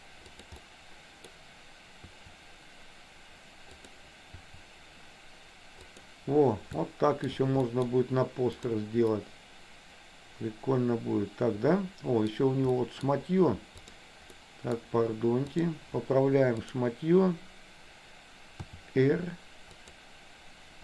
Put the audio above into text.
О, вот так еще можно будет на постер сделать. Прикольно будет. Так, да? О, еще у него вот шматье. Так, пардоньте. Поправляем шматье. R.